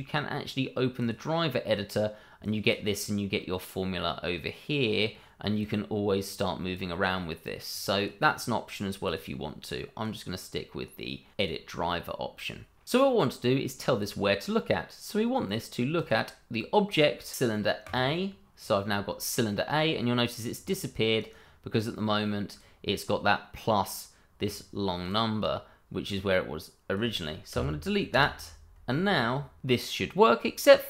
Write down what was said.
you can actually open the driver editor and you get this and you get your formula over here, and you can always start moving around with this. So that's an option as well if you want to. I'm just going to stick with the edit driver option. So what we want to do is tell this where to look at. So we want this to look at the object cylinder A. So I've now got cylinder A, and you'll notice it's disappeared because at the moment it's got that plus this long number, which is where it was originally. So I'm going to delete that, and now this should work, except